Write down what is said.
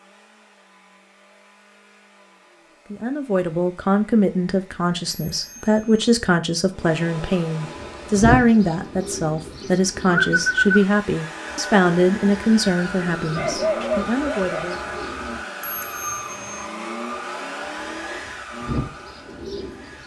The unavoidable concomitant of consciousness, that which is conscious of pleasure and pain, desiring that self that is conscious should be happy, is founded in a concern for happiness. The unavoidable